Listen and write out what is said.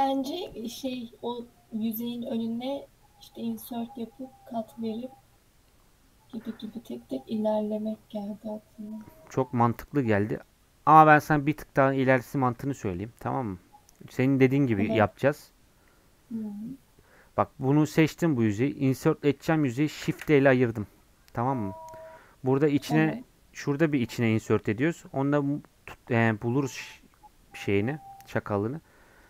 Bence o yüzeyin önüne işte insert yapıp kat verip gibi tek tek ilerlemek geldi aklıma. Çok mantıklı geldi. Ama ben sana bir tık daha ilerisi mantığını söyleyeyim. Tamam mı? Senin dediğin gibi yapacağız. Bak bunu seçtim bu yüzeyi. Insert edeceğim yüzeyi Shift ile ayırdım. Tamam mı? Burada içine şurada bir içine insert ediyoruz. Onda buluruz şeyini, çakalını.